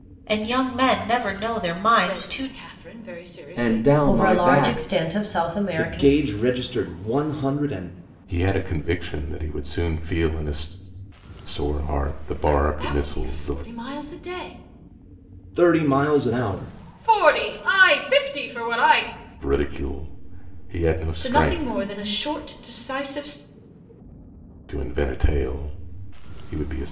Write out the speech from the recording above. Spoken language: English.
And young men never know their minds too. Very seriously. And down over a large extent of South America, the gauge registered 100 and... He had a conviction that he would soon feel in his sore heart the barbed missiles 40 miles a day. 30 miles an hour. 40! Aye, 50 for what I... Ridicule. He had no strength. To nothing more than a short, decisive... To invent a tale. He would be a